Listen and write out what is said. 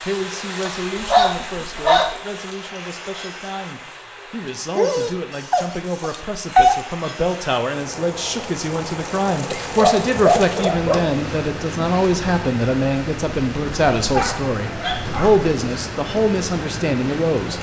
Here we see resolution in the first wave, resolution of a special kind. He resolved to do it like jumping over a precipice or from a bell tower, and his legs shook as he went to the crime. Of course, I did reflect even then that it does not always happen that a man gets up and blurts out his whole story. The whole business, the whole misunderstanding arose